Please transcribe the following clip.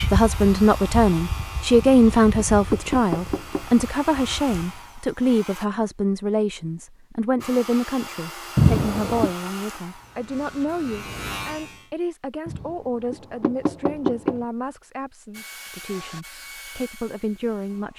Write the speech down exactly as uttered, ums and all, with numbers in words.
The husband not returning, she again found herself with child, and to cover her shame, took leave of her husband's relations, and went to live in the country, taking her boy along with her. I do not know you, and it is against all orders to admit strangers in La Masque's absence. Institution, capable of enduring much